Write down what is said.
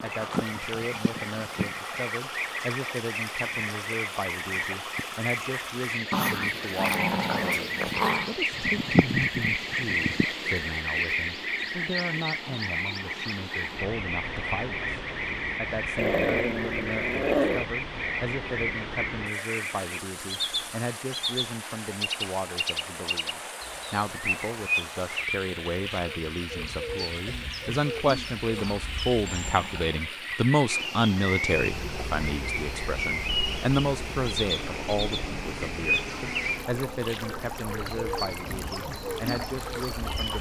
At that same period, North America was discovered, as if it had been kept in reserve by Udugu, and had just risen beneath the water. "Let us take the leaping sea," said Manawyddan, "for there are not any among the sea-makers bold enough to fight us." At that same period, North America was discovered, as if it had been kept in reserve by Udugu, and had just risen from beneath the waters of the Belize. Now the people, which was thus carried away by the illusions of glory, is unquestionably the most cold and calculating, the most unmilitary, if I may use the expression, and the most prosaic of all the peoples of the earth, as if it had been kept in reserve by the Udugu, and had just risen from